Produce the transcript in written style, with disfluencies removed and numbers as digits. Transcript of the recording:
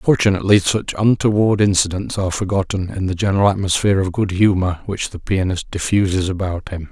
Fortunately, such untoward incidents are forgotten in the general atmosphere of good humour which the pianist diffuses about him.